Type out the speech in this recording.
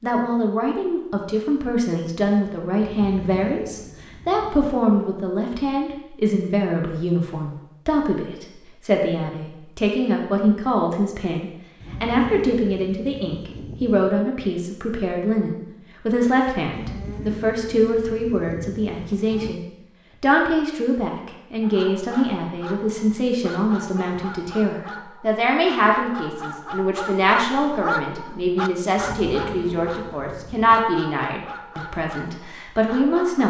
that while the writing of different persons done with the right hand varies, that performed with the left hand is invariably uniform. "Stop a bit," said the abbé, taking up what he called his pen, and after dipping it into the ink, he wrote on a piece of prepared linen, with his left hand, the first 2 or 3 words of the accusation. Dantès drew back and gazed on the abbé with a sensation almost amounting to terror. That there may happen cases in which the national government may be necessitated to resort to force cannot be denied at present, but we must not